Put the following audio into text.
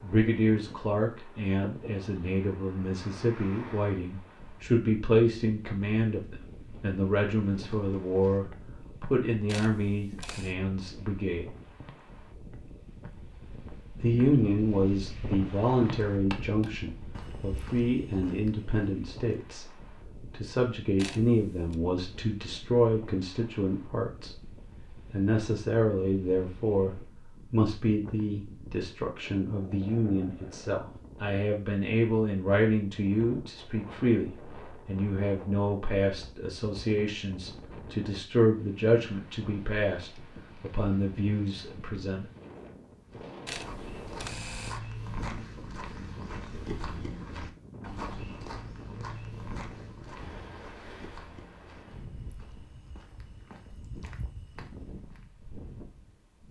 Brigadiers Clark and, as a native of Mississippi, Whiting, should be placed in command of them, and the regiments for the war put in the Army Command's brigade. The Union was the voluntary junction of free and independent states. To subjugate any of them was to destroy constituent parts, and necessarily, therefore, must be the destruction of the Union itself. I have been able in writing to you to speak freely, and you have no past associations to disturb the judgment to be passed upon the views presented.